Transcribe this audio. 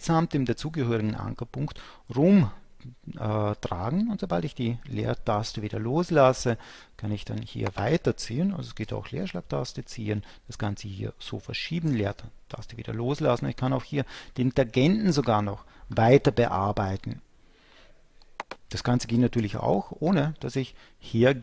mitsamt dem dazugehörigen Ankerpunkt rumtragen. Und sobald ich die Leertaste wieder loslasse, kann ich dann hier weiterziehen. Also es geht auch Leerschlagtaste ziehen, das Ganze hier so verschieben, Leertaste wieder loslassen. Ich kann auch hier den Tangenten sogar noch weiter bearbeiten. Das Ganze geht natürlich auch, ohne dass ich hier